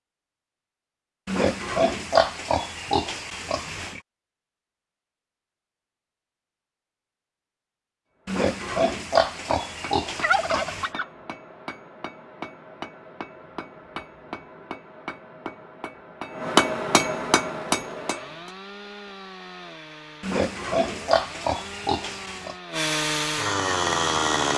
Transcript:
(no speech)